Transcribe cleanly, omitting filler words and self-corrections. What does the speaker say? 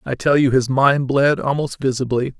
I tell you, his mind bled almost visibly.